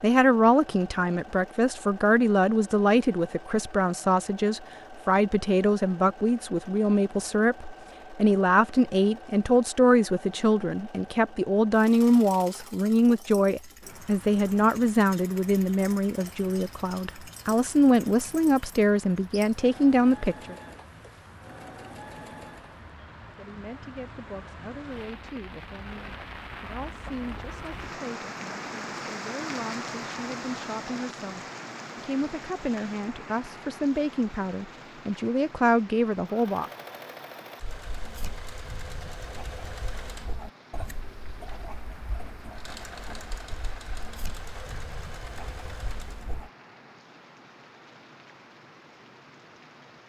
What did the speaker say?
They had a rollicking time at breakfast, for Gardy Ludd was delighted with the crisp brown sausages, fried potatoes, and buckwheats with real maple syrup, and he laughed and ate and told stories with the children, and kept the old dining room walls ringing with joy as they had not resounded within the memory of Julia Cloud. Allison went whistling upstairs and began taking down the picture. But he meant to get the books out of the way too before moving. It all seemed just like a play to her. It was so very long since she had been shopping herself. She came with a cup in her hand to ask for some baking powder, and Julia Cloud gave her the whole box.